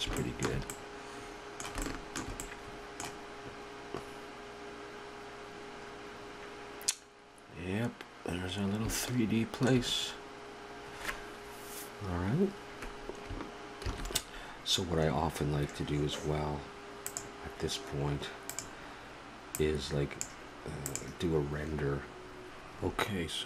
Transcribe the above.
It's pretty good. Yep, there's our little 3D place. Alright. So what I often like to do as well at this point is like do a render. Okay, so